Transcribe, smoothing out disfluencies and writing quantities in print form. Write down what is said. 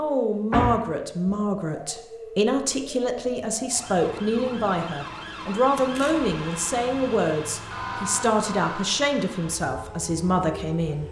Oh, Margaret, Margaret, inarticulately as he spoke, kneeling by her, and rather moaning than saying the words, he started up, ashamed of himself, as his mother came in.